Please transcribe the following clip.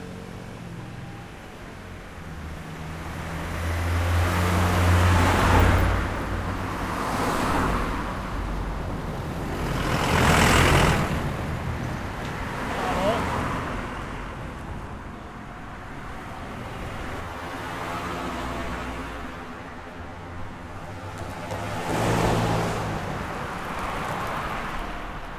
(no speech)